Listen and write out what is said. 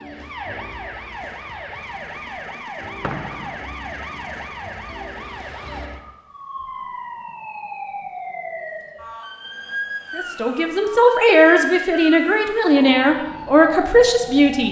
Presto gives himself airs befitting a great millionaire or a capricious beauty.